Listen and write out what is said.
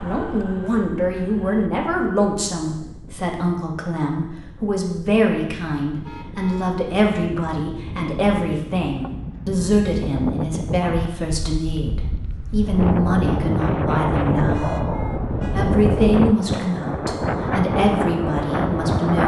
No wonder you were never lonesome, said Uncle Clem, who was very kind and loved everybody and everything. Deserted him in his very first need. Even money could not buy them now. Everything must come out, and everybody must know